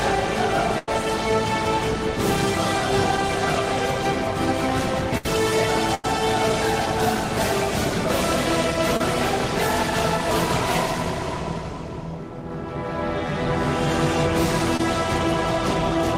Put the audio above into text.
(no speech)